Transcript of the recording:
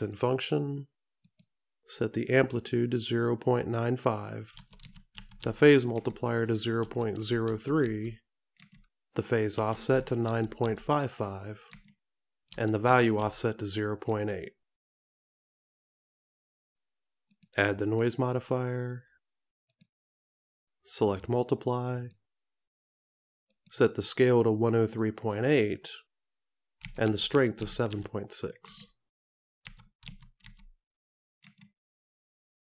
Then function, set the amplitude to 0.95, the phase multiplier to 0.03, the phase offset to 9.55, and the value offset to 0.8. Add the noise modifier, select multiply, set the scale to 103.8, and the strength to 7.6.